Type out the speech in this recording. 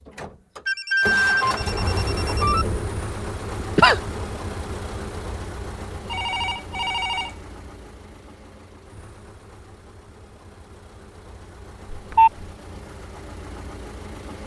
(no speech)